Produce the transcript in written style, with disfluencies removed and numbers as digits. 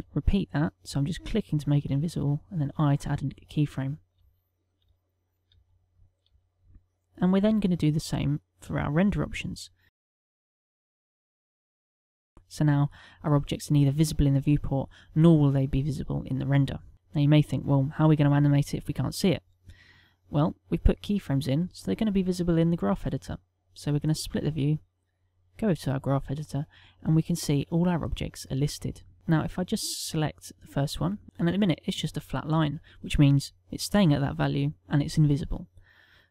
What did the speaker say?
repeat that. So I'm just clicking to make it invisible, and then I to add a keyframe. And we're then going to do the same for our render options. So now our objects are neither visible in the viewport, nor will they be visible in the render. Now you may think, well, how are we going to animate it if we can't see it? Well, we've put keyframes in, so they're going to be visible in the graph editor. So we're going to split the view, go to our graph editor, and we can see all our objects are listed. Now if I just select the first one, and at the minute it's just a flat line, which means it's staying at that value and it's invisible.